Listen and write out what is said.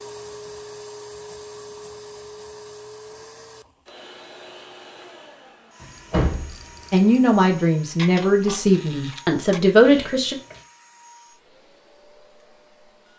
And you know my dreams never deceive me. Months of devoted Christian